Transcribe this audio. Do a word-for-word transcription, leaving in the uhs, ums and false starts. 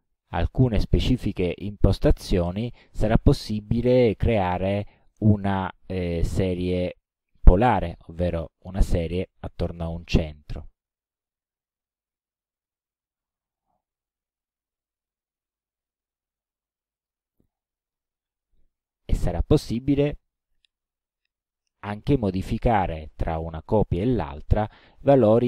alcune specifiche impostazioni sarà possibile creare una eh, serie polare, ovvero una serie attorno a un centro. E sarà possibile anche modificare tra una copia e l'altra valori